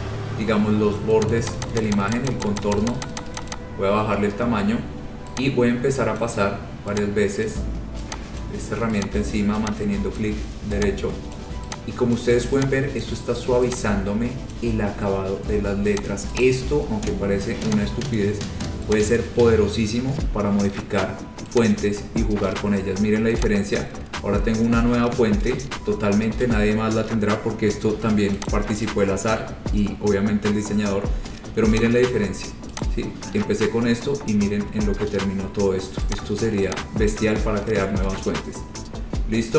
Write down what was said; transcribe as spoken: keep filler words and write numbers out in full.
digamos, los bordes de la imagen, el contorno. Voy a bajarle el tamaño y voy a empezar a pasar varias veces esta herramienta encima, manteniendo clic derecho. Y como ustedes pueden ver, esto está suavizándome el acabado de las letras. Esto, aunque parece una estupidez, puede ser poderosísimo para modificar fuentes y jugar con ellas. Miren la diferencia. Ahora tengo una nueva fuente, totalmente nadie más la tendrá porque esto también participó el azar y obviamente el diseñador. Pero miren la diferencia. ¿Sí? Empecé con esto y miren en lo que terminó todo esto. Esto sería bestial para crear nuevas fuentes. ¿Listo?